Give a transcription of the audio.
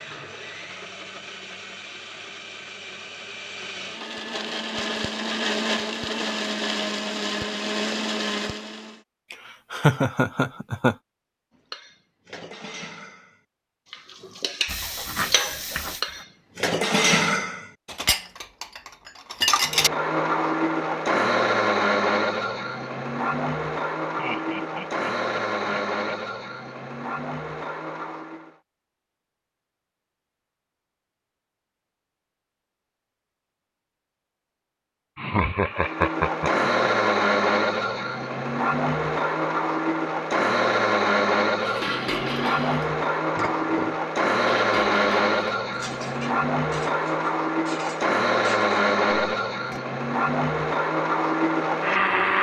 (no speech)